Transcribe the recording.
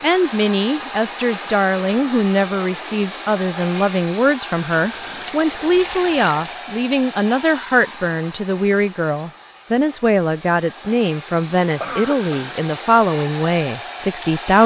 And Minnie, Esther's darling, who never received other than loving words from her, went gleefully off, leaving another heartburn to the weary girl. Venezuela got its name from Venice, Italy, in the following way. 60,000